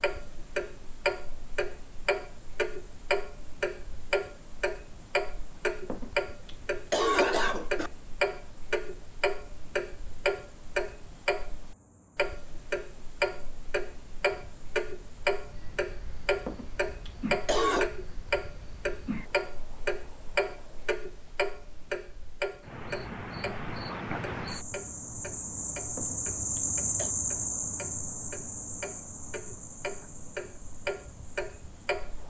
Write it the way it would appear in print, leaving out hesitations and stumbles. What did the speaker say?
(no speech)